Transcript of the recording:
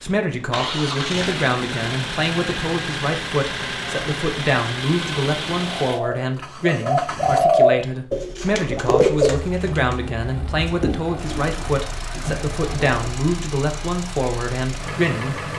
Smerdyakov, who was looking at the ground again and playing with the toe of his right foot, set the foot down, moved the left one forward, and, grinning, articulated. Smerdyakov, who was looking at the ground again and playing with the toe of his right foot, set the foot down, moved the left one forward, and, grinning,